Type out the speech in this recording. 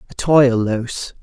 a toil louse.